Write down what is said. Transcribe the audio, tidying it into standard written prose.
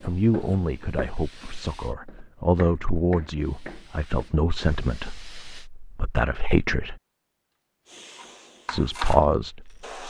From you only could I hope for succour, although towards you I felt no sentiment but that of hatred. Mrs. paused,